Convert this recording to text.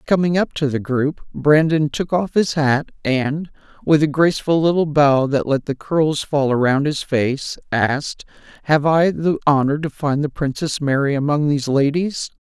Coming up to the group, Brandon took off his hat and, with a graceful little bow that let the curls fall around his face, asked, "Have I the honor to find the Princess Mary among these ladies?"